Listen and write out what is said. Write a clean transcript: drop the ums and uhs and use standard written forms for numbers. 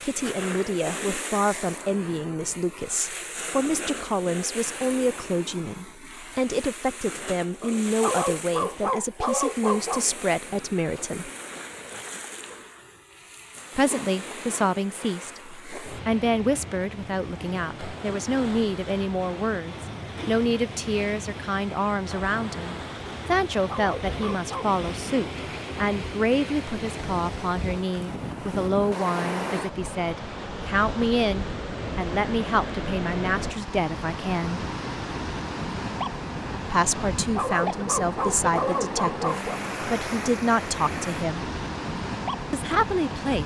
Kitty and Lydia were far from envying Miss Lucas, for Mr. Collins was only a clergyman, and it affected them in no other way than as a piece of news to spread at Meryton. Presently the sobbing ceased, and Ben whispered without looking up. There was no need of any more words, no need of tears or kind arms around him. Sancho felt that he must follow suit, and gravely put his paw upon her knee, with a low whine, as if he said, "Count me in, and let me help to pay my master's debt if I can." Passepartout found himself beside the detective, but he did not talk to him. He was happily placed